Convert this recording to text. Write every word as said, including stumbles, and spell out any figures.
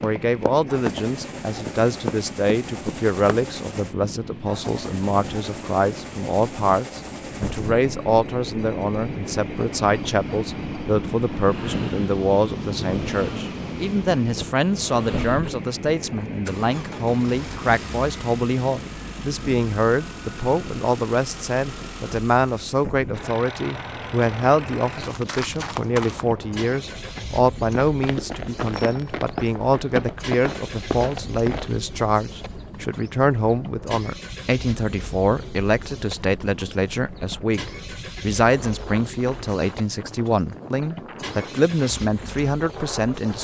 for he gave all diligence, as he does to this day, to procure relics of the blessed Apostles and Martyrs of Christ from all parts, and to raise altars in their honor in separate side chapels, built for the purpose within the walls of the same church. Even then his friends saw the germs of the statesman in the lank, homely, crack-voiced Toberly Hall. This being heard, the Pope and all the rest said that a man of so great authority, who had held the office of a bishop for nearly forty years, ought by no means to be condemned, but being altogether cleared of the faults laid to his charge, should return home with honor. eighteen thirty-four, elected to state legislature as Whig. Resides in Springfield till eighteen sixty-one. That glibness meant three hundred per cent in